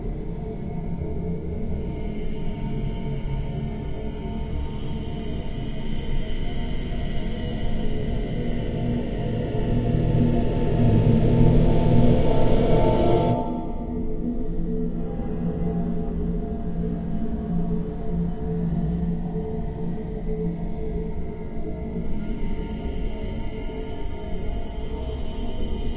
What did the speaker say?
(no speech)